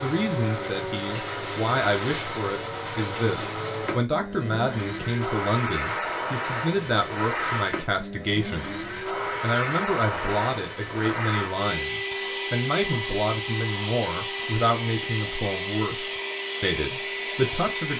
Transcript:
The reason, said he, why I wish for it is this. When Dr. Madden came to London, he submitted that work to my castigation, and I remember I blotted a great many lines, and might have blotted many more without making the poem worse. Stated. The touch of